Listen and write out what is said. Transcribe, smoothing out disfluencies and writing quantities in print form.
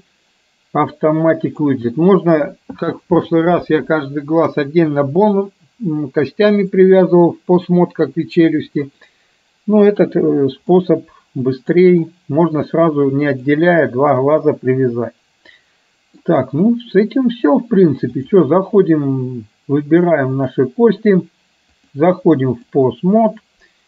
Автоматик widget. Можно, как в прошлый раз, я каждый глаз отдельно костями привязывал в постмод, как и челюсти. Но этот способ быстрее. Можно сразу, не отделяя, два глаза привязать. Так, ну с этим все в принципе. Что, заходим, выбираем наши кости. Заходим в постмод.